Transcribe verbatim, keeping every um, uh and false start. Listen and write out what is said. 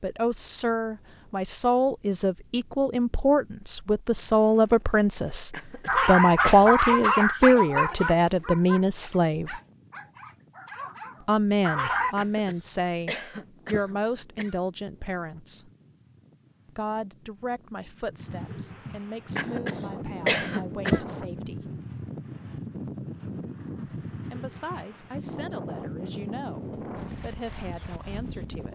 But, oh sir, my soul is of equal importance with the soul of a princess, though my quality is inferior to that of the meanest slave. Amen, amen, say your most indulgent parents. God, direct my footsteps and make smooth my path, my way to safety. And besides, I sent a letter, as you know, but have had no answer to it.